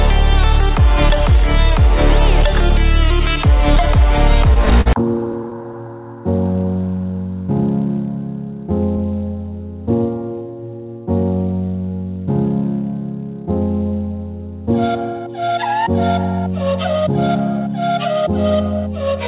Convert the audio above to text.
(no speech)